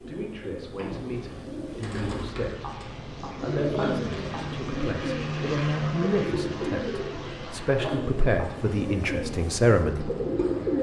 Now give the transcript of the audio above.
Demetrius went to meet him in regal state, and their banquet took place in a magnificent tent, specially prepared for the interesting ceremony.